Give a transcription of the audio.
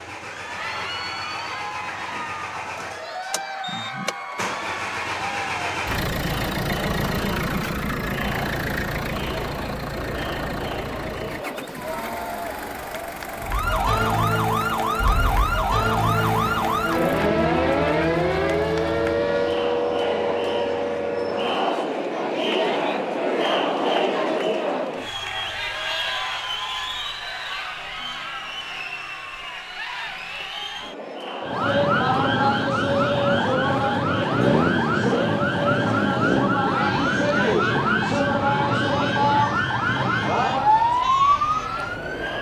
(no speech)